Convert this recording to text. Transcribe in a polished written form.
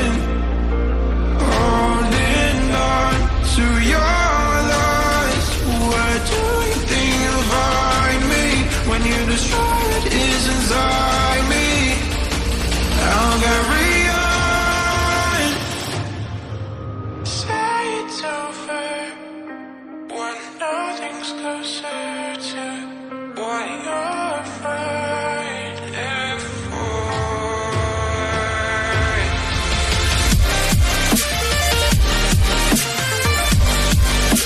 holding on to your lies. Where do you think you'll find me when you destroy what is inside me? I'll carry on. Say it's over when nothing's closer to what you're fighting for.